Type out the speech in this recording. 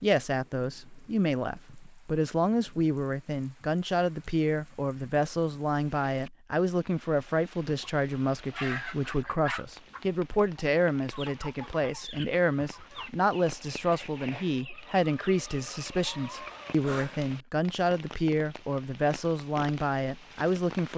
Yes, Athos, you may laugh, but as long as we were within gunshot of the pier or of the vessels lying by it, I was looking for a frightful discharge of musketry which would crush us." He had reported to Aramis what had taken place, and Aramis, not less distrustful than he, had increased his suspicions. "We were within gunshot of the pier or of the vessels lying by it. I was looking for